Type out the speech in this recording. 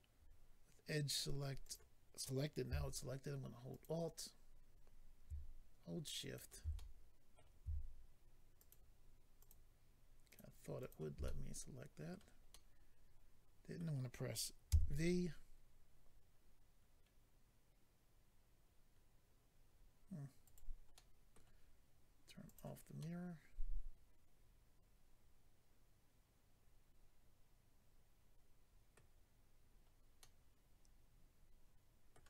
Edge selected. Now it's selected. I'm going to hold Alt, hold Shift. I thought it would let me select that. Didn't. I'm going to press V. Turn off the mirror.